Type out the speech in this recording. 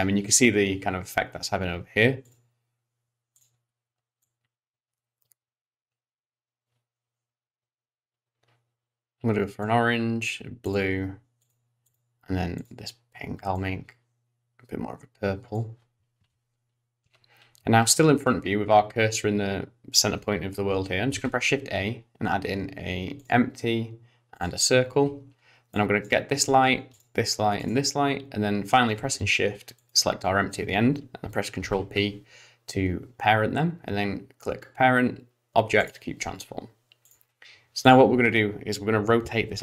I mean, you can see the kind of effect that's having over here. I'm going to go for an orange, a blue, and then this pink I'll make a bit more of a purple. And now still in front of you with our cursor in the center point of the world here, I'm just going to press Shift A and add in an empty and a circle. And I'm going to get this light, and this light, and then finally pressing Shift, select our empty at the end, and then press Control P to parent them, and then click Parent, Object, Cube Transform. So now what we're going to do is we're going to rotate this